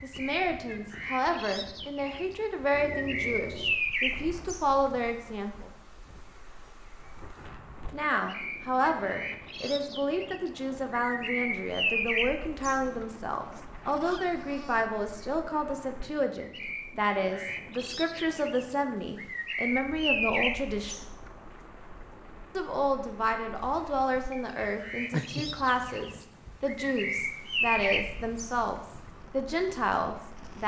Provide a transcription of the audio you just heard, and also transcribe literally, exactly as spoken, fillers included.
The Samaritans, however, in their hatred of everything Jewish, refused to follow their example. Now, however, it is believed that the Jews of Alexandria did the work entirely themselves, although their Greek Bible is still called the Septuagint, that is, the scriptures of the seventy, in memory of the old tradition. The Jews of old divided all dwellers in the earth into two classes, the Jews, that is, themselves, the Gentiles,